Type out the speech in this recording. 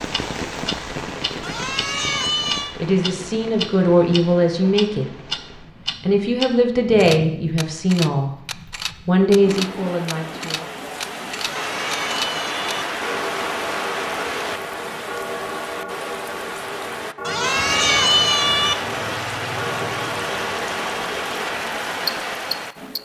It is the scene of good or evil as you make it. And if you have lived a day, you have seen all. One day is equal in life to all.